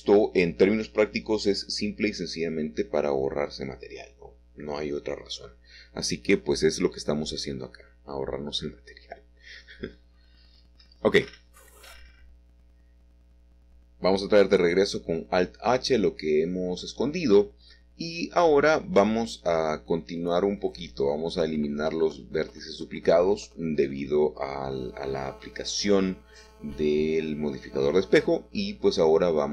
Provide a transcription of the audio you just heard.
Esto en términos prácticos es simple y sencillamente para ahorrarse material, no hay otra razón. Así que pues es lo que estamos haciendo acá, ahorrarnos el material. Ok. Vamos a traer de regreso con Alt H lo que hemos escondido. Y ahora vamos a continuar un poquito. Vamos a eliminar los vértices duplicados debido a la aplicación del modificador de espejo. Y pues ahora vamos